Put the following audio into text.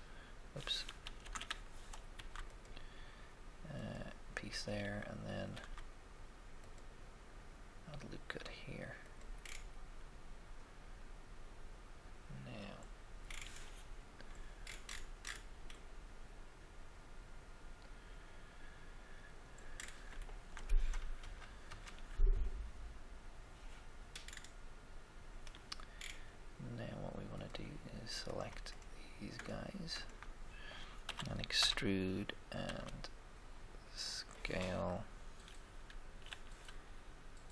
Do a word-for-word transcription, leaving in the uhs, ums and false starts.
Oops. Uh, piece there, and then that'll look good here. Now, now what we want to do is select these guys and extrude and scale